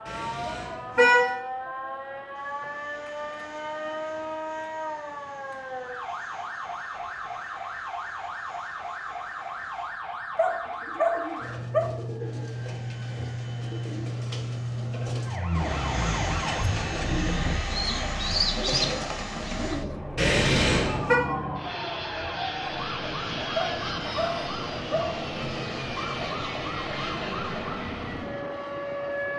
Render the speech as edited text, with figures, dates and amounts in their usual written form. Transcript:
(no speech)